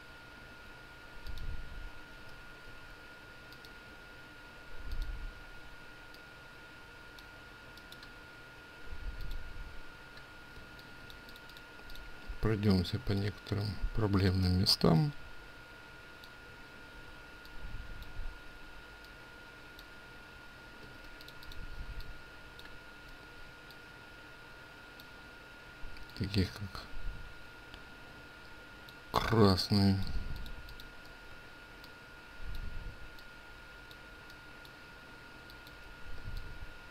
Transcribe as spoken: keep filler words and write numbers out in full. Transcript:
Пройдемся по некоторым проблемным местам. Таких как красный,